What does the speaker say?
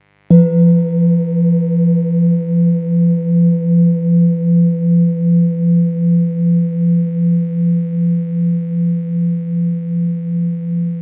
(no speech)